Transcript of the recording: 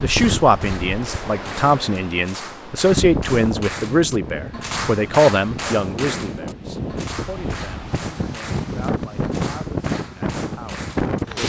The Shuswap Indians, like the Thompson Indians, associate twins with the grizzly bear, for they call them young grizzly bears. According to them, these twins are about like half as big as the power.